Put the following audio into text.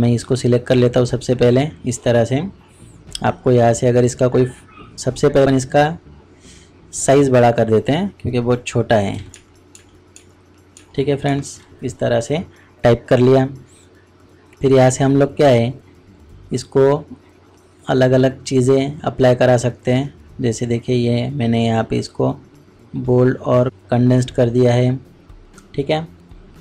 मैं इसको सिलेक्ट कर लेता हूँ सबसे पहले इस तरह से। आपको यहाँ से अगर इसका कोई सबसे पहले इसका साइज़ बड़ा कर देते हैं क्योंकि बहुत छोटा है। ठीक है फ्रेंड्स, इस तरह से टाइप कर लिया। फिर यहाँ से हम लोग क्या है इसको अलग अलग चीज़ें अप्लाई करा सकते हैं। जैसे देखिए ये मैंने यहाँ पे इसको बोल्ड और कंडेंस्ड कर दिया है। ठीक है,